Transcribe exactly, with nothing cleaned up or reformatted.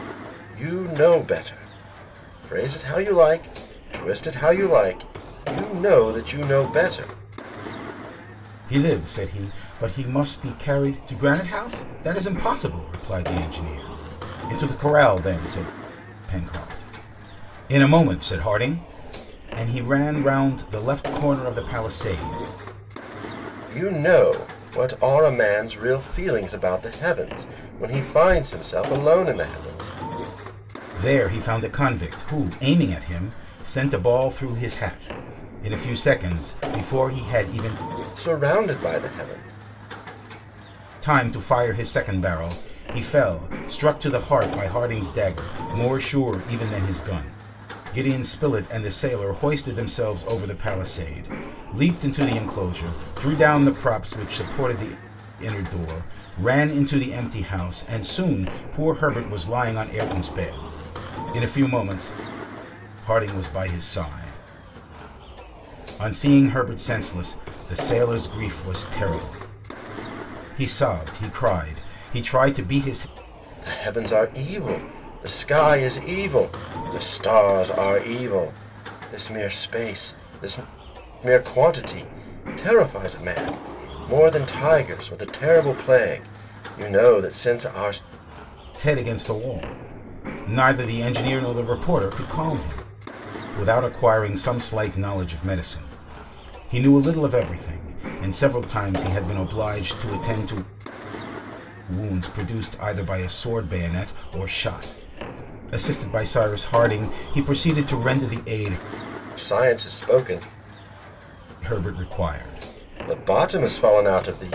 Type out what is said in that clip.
You know better. Phrase it how you like, twist it how you like. You know that you know better. He lives, said he, but he must be carried to Granite House? That is impossible, replied the engineer. Into the corral, then, said Pencroft. In a moment, said Harding, and he ran round the left corner of the palisade. You know what are a man's real feelings about the heavens when he finds himself alone in the heavens. There he found a convict who, aiming at him, sent a ball through his hat. In a few seconds, before he had even surrounded by the heavens time to fire his second barrel, he fell, struck to the heart by Harding's dagger, more sure even than his gun. Gideon Spilett and the sailor hoisted themselves over the palisade, leaped into the enclosure, threw down the props which supported the inner door, ran into the empty house, and soon poor Herbert was lying on Ayrton's bed. In a few moments, Harding was by his side. On seeing Herbert senseless, the sailor's grief was terrible. He sobbed, he cried, he tried to beat his head. The heavens are evil, the sky is evil, the stars are evil. This mere space, this mere quantity, terrifies a man, more than tigers or the terrible plague. You know that since our head against the wall, neither the engineer nor the reporter could calm him, without acquiring some slight knowledge of medicine. He knew a little of everything, and several times he had been obliged to attend to wounds produced either by a sword bayonet or shot. Assisted by Cyrus Harding, he proceeded to render the aid science has spoken Herbert required. The bottom has fallen out of the